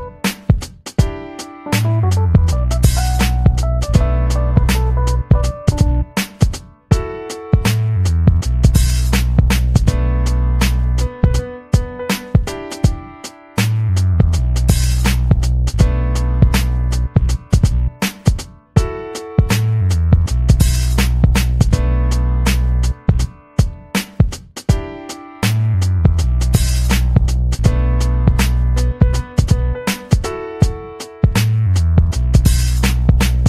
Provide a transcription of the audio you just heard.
(no speech)